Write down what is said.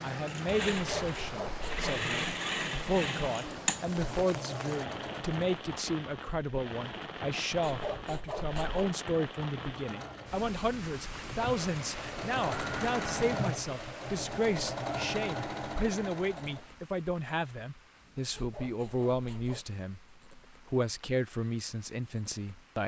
I have made an assertion," said he, "before God and before this jury, to make it seem a credible one. I shall have to tell my own story from the beginning. I want hundreds, thousands, now to save myself. Disgrace, shame, prison await me if I don't have them." "This will be overwhelming news to him, who has cared for me since infancy," sighed